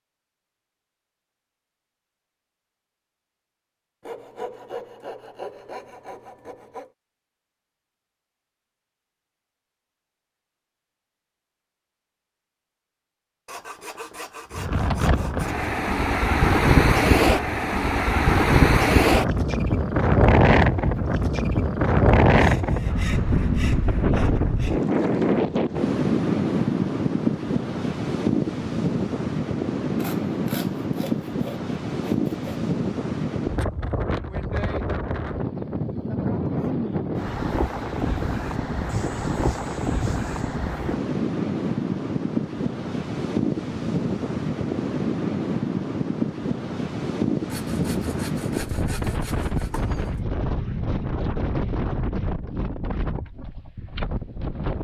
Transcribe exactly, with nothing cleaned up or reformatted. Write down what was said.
(no speech)